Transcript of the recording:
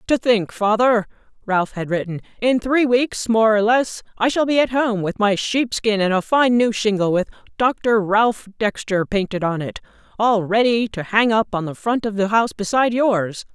"To think, father," Ralph had written, "in 3 weeks, more or less, I shall be at home with my sheepskin and a fine new shingle with Dr. Ralph Dexter painted on it, all ready to hang up on the front of the house beside yours."